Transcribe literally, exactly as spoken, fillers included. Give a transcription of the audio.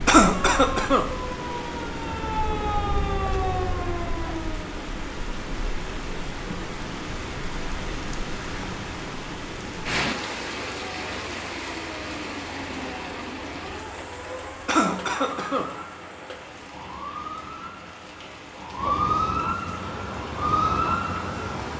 (no speech)